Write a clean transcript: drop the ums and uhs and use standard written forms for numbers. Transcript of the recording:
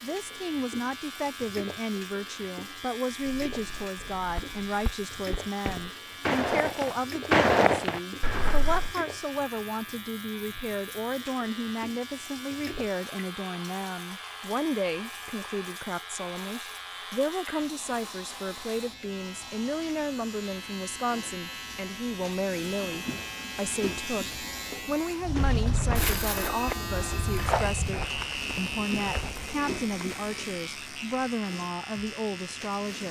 This king was not defective in any virtue, but was religious towards God and righteous towards men, and careful of the good of the city. For what part soever wanted to be repaired or adorned, he magnificently repaired and adorned them. One day, concluded Kraft solemnly, there will come to Cyphers for a plate of beans a millionaire lumberman from Wisconsin, and he will marry Millie. I say took. When we had money, Cypher got it off of us, as he expressed it. And Cornet, captain of the archers, brother-in-law of the old astrologer,